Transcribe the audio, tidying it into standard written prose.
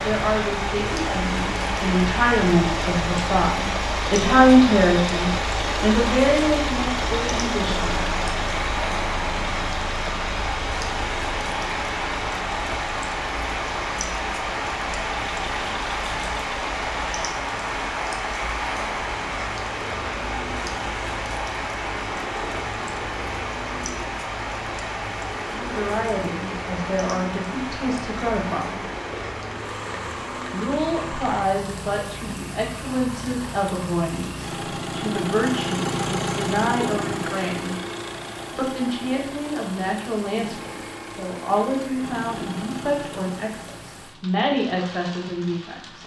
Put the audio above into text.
There are an entirement of the thought, Italian territory, and a very natural English one. Variety, as there are different tastes to gratify. Rule applies but to the excellences of a brain, to the virtues which deny or refrain. But the championing of natural landscape will always be found in defect or in excess, many excesses and defects.